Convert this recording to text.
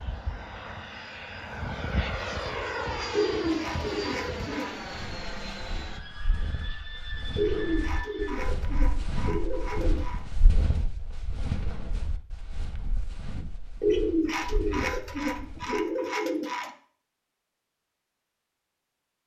(no speech)